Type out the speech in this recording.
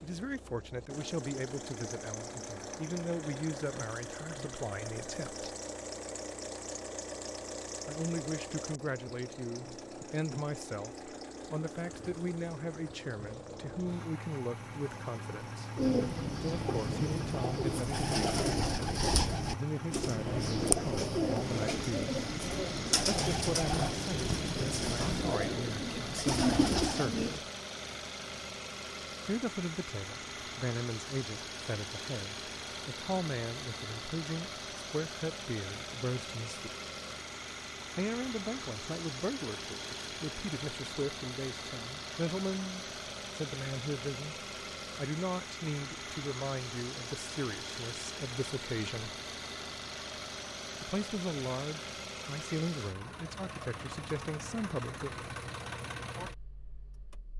It is very fortunate that we shall be able to visit Ellen again, even though we used up our entire supply in the attempt. I only wish to congratulate you, and myself, on the fact that we now have a chairman to whom we can look with confidence. Though of course he will Tom is nothing to do, even in his silence in his home all the night too. That's just what I'm not saying, and I'm sorry I can't see you serving. Near the foot of the table, Bannerman's agent sat at the head. A tall man with an imposing, square-cut beard rose to his feet. "I entered the bank last night with burglars," repeated Mr. Swift in dazed tone. "Gentlemen," said the man who had risen, "I do not need to remind you of the seriousness of this occasion." The place was a large, high-ceilinged room, its architecture suggesting some public building.